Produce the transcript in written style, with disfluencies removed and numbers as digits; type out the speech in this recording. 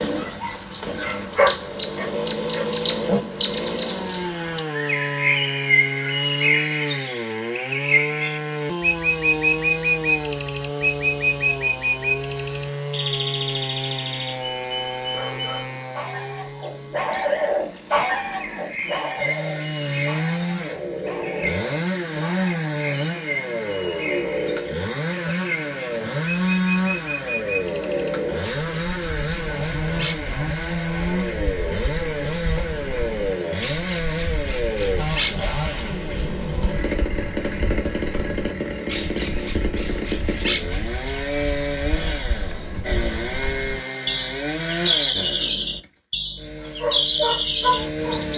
(no speech)